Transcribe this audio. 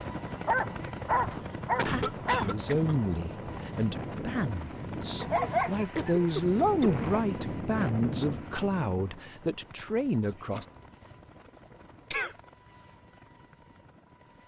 Only, and bands, like those long bright bands of cloud that train across